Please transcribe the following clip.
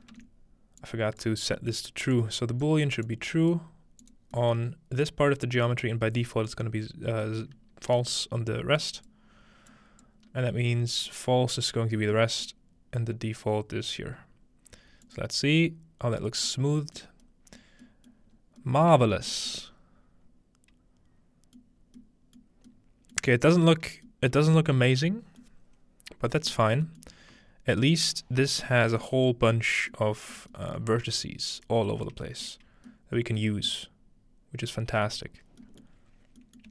I forgot to set this to true. So the Boolean should be true on this part of the geometry, and by default it's going to be false on the rest. And that means false is going to be the rest, and the default is here. So let's see how that looks smoothed. Marvelous. Okay, it doesn't look amazing, but that's fine. At least this has a whole bunch of vertices all over the place that we can use, which is fantastic.